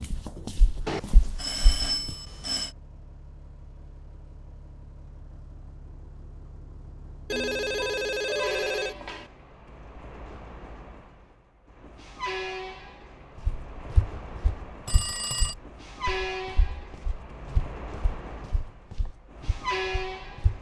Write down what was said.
(no speech)